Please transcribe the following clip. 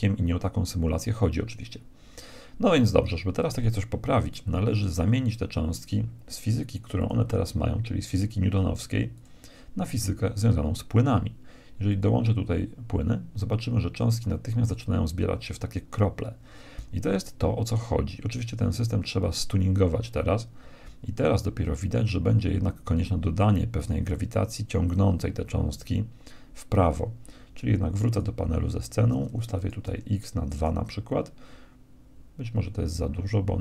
i nie o taką symulację chodzi oczywiście. No więc dobrze, żeby teraz takie coś poprawić, należy zamienić te cząstki z fizyki, którą one teraz mają, czyli z fizyki newtonowskiej, na fizykę związaną z płynami. Jeżeli dołączę tutaj płyny, zobaczymy, że cząstki natychmiast zaczynają zbierać się w takie krople. I to jest to, o co chodzi. Oczywiście ten system trzeba stuningować teraz i teraz dopiero widać, że będzie jednak konieczne dodanie pewnej grawitacji ciągnącej te cząstki w prawo. Czyli jednak wrócę do panelu ze sceną, ustawię tutaj x na 2 na przykład. Być może to jest za dużo, bo